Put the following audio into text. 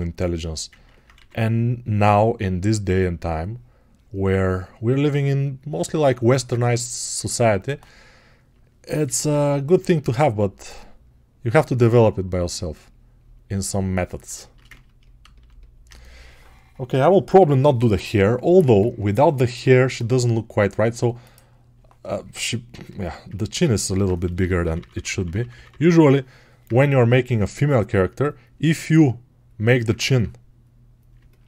intelligence. And now in this day and time, where we're living in mostly like westernized society, it's a good thing to have, but you have to develop it by yourself in some methods. Okay, I will probably not do the hair, although without the hair she doesn't look quite right, so the chin is a little bit bigger than it should be. Usually when you're making a female character, if you make the chin